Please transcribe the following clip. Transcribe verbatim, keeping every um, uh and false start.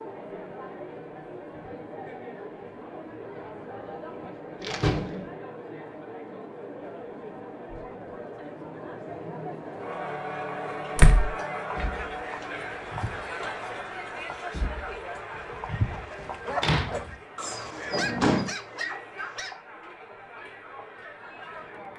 (no speech)